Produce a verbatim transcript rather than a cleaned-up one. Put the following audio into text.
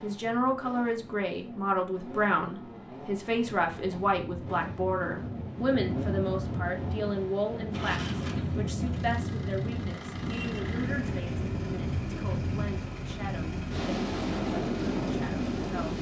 His general color is gray, mottled with brown. His face ruff is white with black border. Women, for the most part, deal in wool and flax, which suit best with their weakness, leaving the ruder traits of the knit coat blend with the shadow that he like a shadow himself.